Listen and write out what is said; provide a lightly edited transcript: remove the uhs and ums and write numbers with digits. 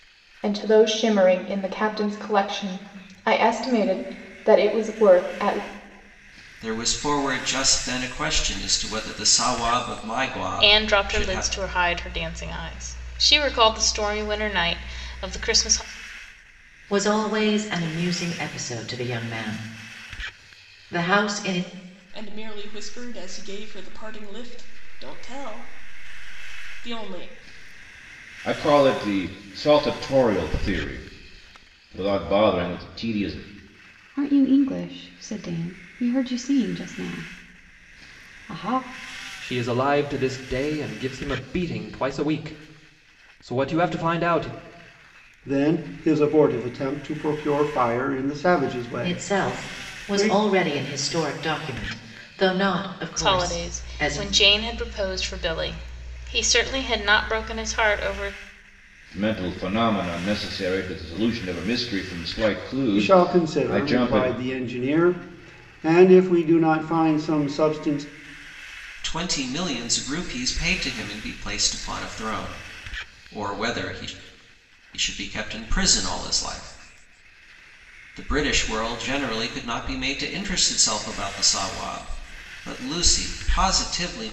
and to those shimmering in the captain's collection, I estimated that it was worth at... There was forward just then a question as to whether the Sawab of Maiguab... Anne dropped her lids to hide her dancing eyes. She recalled the stormy winter night of the Christmas... was always an amusing episode to the young man. The house in it... And merely whispered as he gave her the parting lift, "Don't tell." The only... I call it the saltatorial theory, without bothering with the tedious... Aren't you English? Said Dan. We heard you singing just now. Aha. She is alive to this day and gives him a beating twice a week. So what do you have to find out? Then his abortive attempt to procure fire in the savage's way. Itself was already an historic document, though not, of course, holidays, when Jane had proposed for Billy. He certainly had not broken his heart over mental phenomena necessary for the solution of a mystery from slight clues. We shall consider, replied the engineer, and if we do not find some substance... 20 millions of rupees paid to him and be placed upon a throne, or whether he should be kept in prison all his life. The British world generally could not be made to interest itself about the Sawab, but Lucy positively